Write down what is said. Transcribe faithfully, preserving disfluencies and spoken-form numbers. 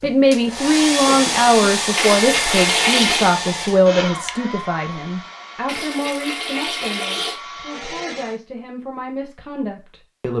It may be three long hours before this pig sneaks off the swill that has stupefied him. After Maurice the Muscular, I apologize to him for my misconduct.